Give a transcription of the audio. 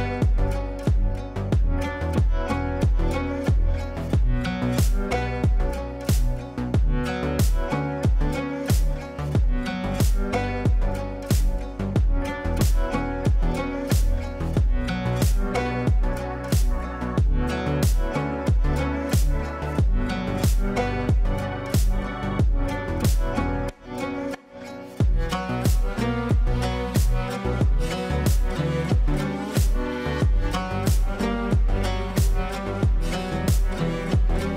(no speech)